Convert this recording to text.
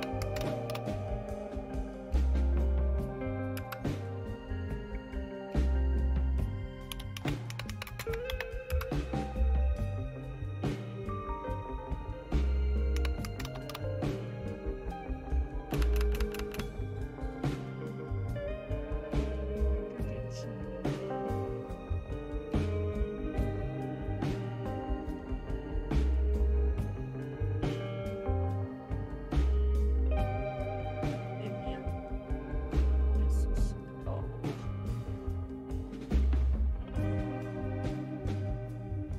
(no speech)